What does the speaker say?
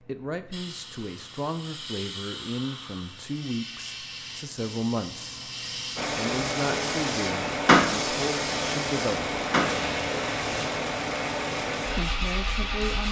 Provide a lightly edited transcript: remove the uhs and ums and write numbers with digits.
It ripens to a stronger flavor in from 2 weeks to several months, and is not so good before it should develop. Comparatively